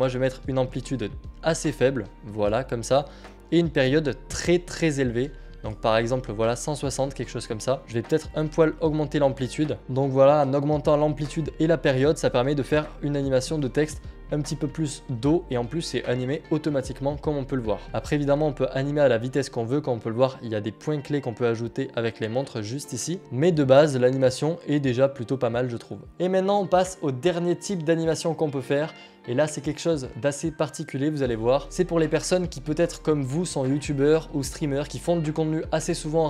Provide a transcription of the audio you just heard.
Moi, je vais mettre une amplitude assez faible, voilà, comme ça, et une période très élevée. Donc par exemple, voilà, 160, quelque chose comme ça. Je vais peut-être un poil augmenter l'amplitude. Donc voilà, en augmentant l'amplitude et la période, ça permet de faire une animation de texte un petit peu plus d'eau et en plus c'est animé automatiquement comme on peut le voir. Après évidemment on peut animer à la vitesse qu'on veut, comme on peut le voir il y a des points clés qu'on peut ajouter avec les montres juste ici, mais de base l'animation est déjà plutôt pas mal je trouve. Et maintenant on passe au dernier type d'animation qu'on peut faire. Et là, c'est quelque chose d'assez particulier, vous allez voir. C'est pour les personnes qui peut-être comme vous sont youtubeurs ou streamers qui font du contenu assez souvent